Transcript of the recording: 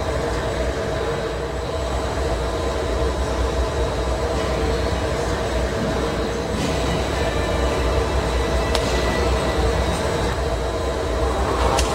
(no speech)